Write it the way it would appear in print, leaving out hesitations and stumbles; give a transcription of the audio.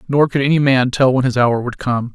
nor could any man tell when his hour would come.